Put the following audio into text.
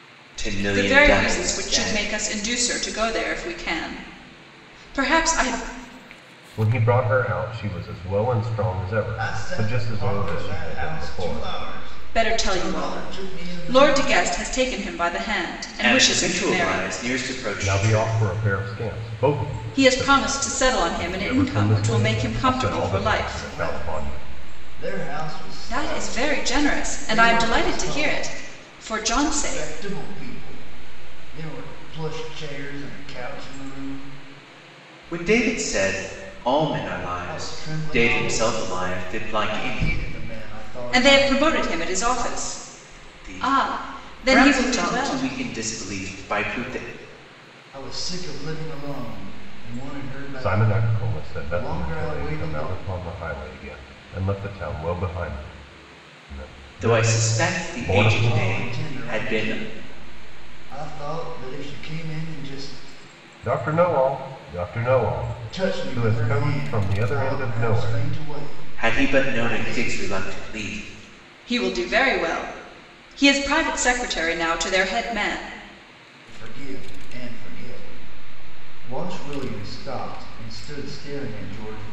10 million the very reasons which should make us induce her to go there if we can. Perhaps I have... When he brought her out, she was as well and strong as ever, but just as old as she had been before. Better tell you all. Lord De Guest has taken him by the hand, and wishes him to marry. Now be off for a pair of scamps, both of you. He has promised to settle on him an income which will make him comfortable for life. That is very generous, and I am delighted to hear it. For John's sake. There were plush chairs and a couch in the room. When David said, "All men are liars," David himself a liar did like Amy. And they have promoted him at his office. Then he will do well. We can disbelieve by proof that I was sick of living alone and wanted her back. Simon Agricola said that until they come out upon the highway again and left the town well behind them. Though I suspect the aged name had been... I thought that if she came in and just... Dr. Know-All, who has come from the other end of nowhere. Had he but known of Dick's reluctant leave. He will do very well. He is private secretary now to their head man. Forgive and forgive. Wash Williams stopped and stood staring at George.